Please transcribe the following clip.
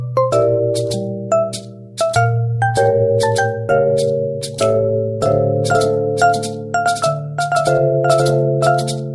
(no speech)